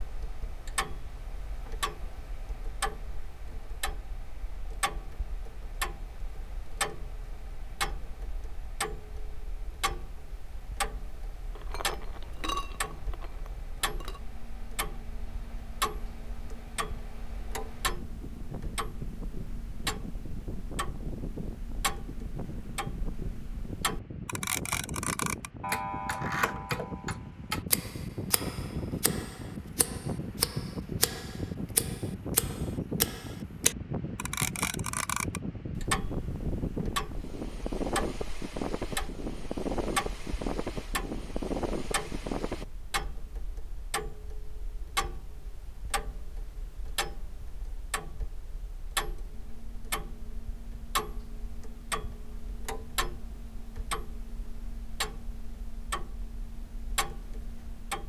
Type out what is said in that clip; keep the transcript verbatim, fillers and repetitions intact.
(no speech)